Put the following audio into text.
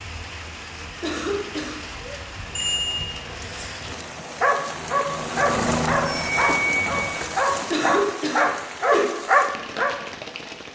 (no speech)